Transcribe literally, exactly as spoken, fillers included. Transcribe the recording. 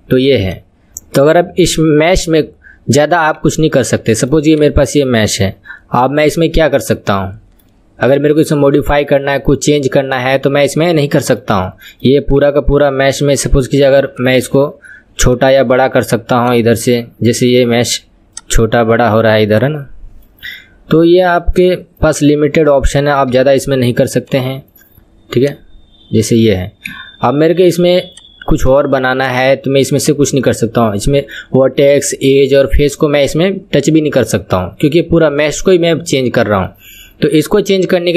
तो ये है। तो अगर अब इस मैश में ज़्यादा आप कुछ नहीं कर सकते, सपोज ये मेरे पास ये मैश है, अब मैं इसमें क्या कर सकता हूँ, अगर मेरे को इसमें मॉडिफाई करना है, कुछ चेंज करना है तो मैं इसमें नहीं कर सकता हूँ। ये पूरा का पूरा मैश में सपोज कीजिए अगर मैं इसको छोटा या बड़ा कर सकता हूँ इधर से, जैसे ये मैश छोटा बड़ा हो रहा है इधर, है ना। तो ये आपके पास लिमिटेड ऑप्शन है, आप ज़्यादा इसमें नहीं कर सकते हैं, ठीक है। जैसे ये है, अब मेरे को इसमें कुछ और बनाना है तो मैं इसमें से कुछ नहीं कर सकता हूँ। इसमें वर्टेक्स, एज और फेस को मैं इसमें टच भी नहीं कर सकता हूँ, क्योंकि पूरा मैश को ही मैं चेंज कर रहा हूँ। तो इसको चेंज करने के